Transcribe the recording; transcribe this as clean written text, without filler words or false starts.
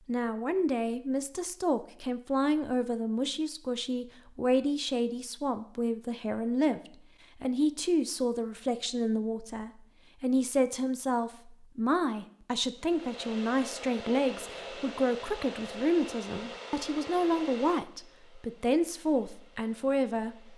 Now one day, Mr. Stork came flying over the mushy squishy, wady shady swamp where the heron lived, and he too saw the reflection in the water, and he said to himself, "My, I should think that your nice straight legs would grow crooked with rheumatism." That he was no longer white, but thenceforth and forever